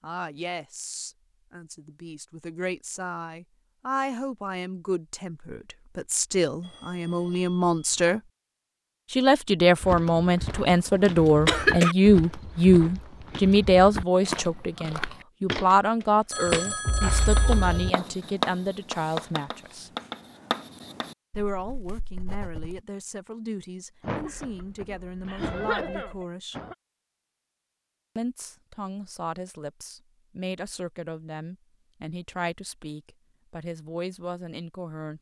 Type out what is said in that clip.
"Ah, yes," answered the beast with a great sigh. "I hope I am good-tempered, but still I am only a monster." She left you there for a moment to answer the door, and you, Jimmie Dale's voice choked again. You plowed on God's earth, you slipped the money and took it under the child's mattress. They were all working merrily at their several duties and singing together in the most lively chorus. Clint's tongue sought his lips, made a circuit of them, and he tried to speak, but his voice was an incoherent